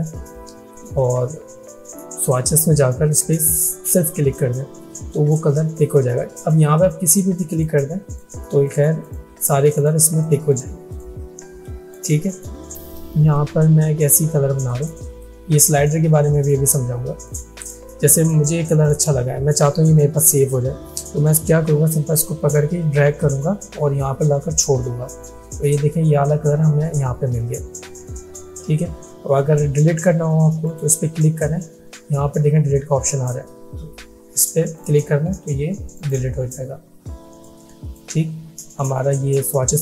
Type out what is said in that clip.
और स्वाचेस में जाकर इस पर सिर्फ क्लिक कर दें तो वो कलर पिक हो जाएगा। अब यहाँ पे आप किसी पे भी क्लिक कर दें तो खैर सारे कलर इसमें पिक हो जाएंगे। ठीक है, यहाँ पर मैं एक ऐसी कलर बना रहा हूँ, ये स्लाइडर के बारे में भी अभी समझाऊंगा। जैसे मुझे ये कलर अच्छा लगा है, मैं चाहता हूँ ये मेरे पास सेव हो जाए, तो मैं क्या करूँगा, सिंपल इसको पकड़ के ड्रैग करूँगा और यहाँ पर लाकर छोड़ दूँगा। तो ये देखें ये वाला कलर हमें यहाँ पे मिल गया। ठीक है, और अगर डिलीट करना हो आपको तो इस पर क्लिक करें, यहाँ पर देखें डिलीट का ऑप्शन आ रहा है, इस पर क्लिक करना तो ये डिलीट हो जाएगा। ठीक, हमारा ये स्वाचेस